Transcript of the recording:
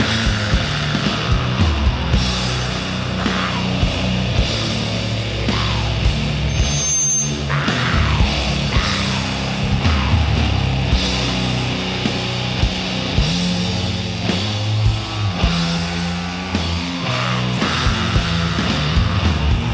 (no speech)